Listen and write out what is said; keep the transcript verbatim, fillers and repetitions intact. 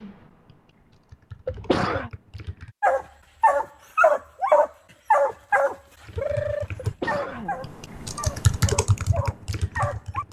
(no speech)